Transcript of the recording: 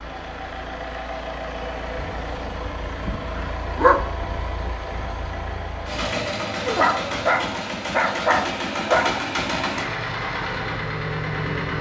(no speech)